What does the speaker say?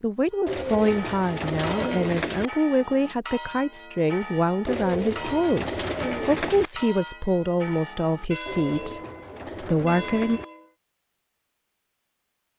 The wind was blowing hard now, and as Uncle Wiggily had the kite string wound around his paws, of course he was pulled almost off his feet. The worker